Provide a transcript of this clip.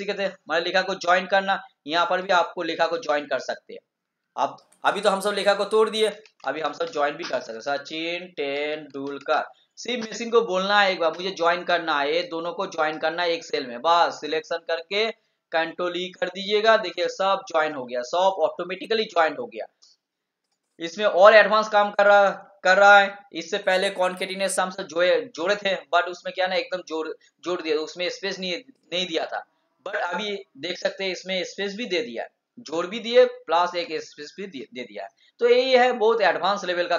कहते हैं हमारे लेखा को ज्वाइन करना, यहाँ पर भी आपको लेखा को ज्वाइन कर सकते हैं। अब अभी तो हम सब लेखा को तोड़ दिए, अभी हम सब ज्वाइन भी कर सकते हैं। सचिन तेंदुलकर, सिर्फ मशीन को बोलना है एक बार मुझे ज्वाइन करना है, ये दोनों को ज्वाइन करना है एक सेल में, बस सिलेक्शन करके कंट्रोल ई कर दीजिएगा, देखिए सब ज्वाइन हो गया, सब ऑटोमेटिकली ज्वाइन हो गया। इसमें और एडवांस काम कर रहा है। इससे पहले कॉन्केटिनेट सम से जोड़े थे, बट उसमें क्या ना एकदम जोड़ दिया, उसमें स्पेस नहीं दिया था, बट अभी देख सकते हैं इसमें स्पेस भी दे दिया, जोड़ भी दिए प्लस एक स्पेस भी दे दिया है। तो यही है बहुत एडवांस लेवल का